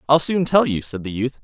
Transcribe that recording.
"I'll soon tell you," said the youth.